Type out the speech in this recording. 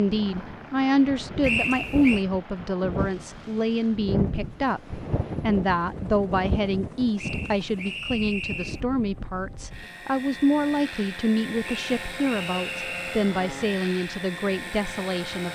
Indeed, I understood that my only hope of deliverance lay in being picked up, and that, though by heading east I should be clinging to the stormy parts, I was more likely to meet with a ship hereabouts than by sailing into the great desolation of